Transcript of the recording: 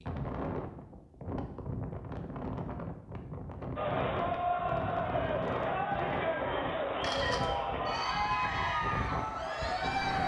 (no speech)